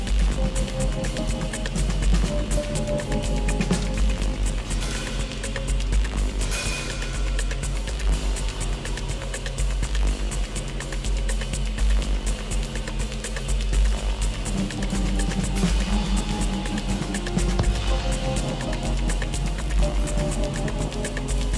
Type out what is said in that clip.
(no speech)